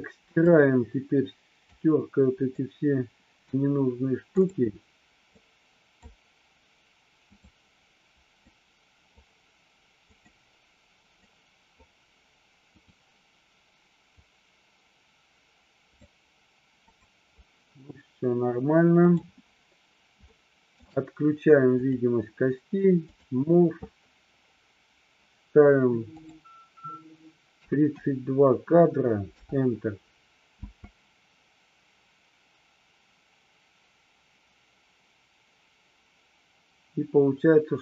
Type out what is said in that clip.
Стираем теперь теркой вот эти все ненужные штуки. Все нормально. Отключаем видимость костей. Move. Ставим 32 кадра. Enter. И получается,